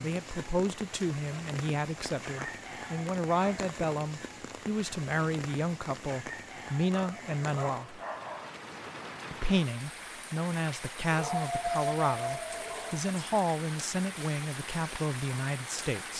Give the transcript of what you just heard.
They had proposed it to him, and he had accepted, and when arrived at Belem, he was to marry the young couple, Mina and Manuel. The painting, known as the Chasm of the Colorado, is in a hall in the Senate wing of the Capitol of the United States.